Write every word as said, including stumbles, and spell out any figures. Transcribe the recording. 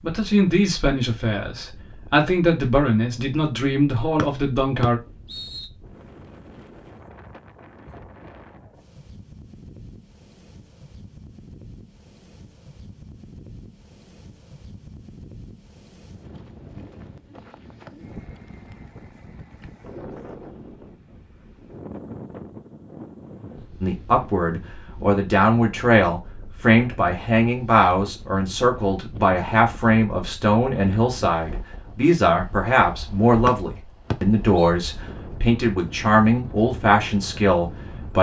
But touching these Spanish affairs, I think that the Baroness did not dream the whole of the Dunkard. The upward or the downward trail, framed by hanging boughs or encircled by a half frame of stone and hillside. These are, perhaps, more lovely. In the doors, painted with charming, old-fashioned skill by